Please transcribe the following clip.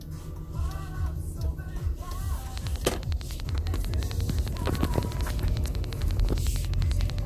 (no speech)